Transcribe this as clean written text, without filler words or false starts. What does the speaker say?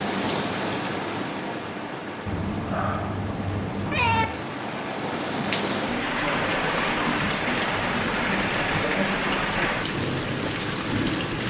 (no speech)